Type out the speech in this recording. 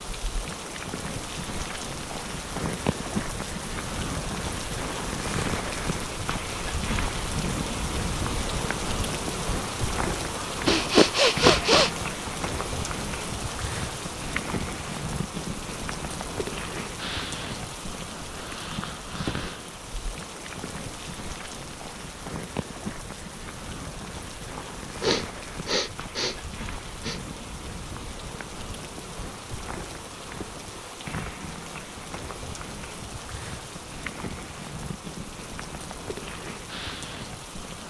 (no speech)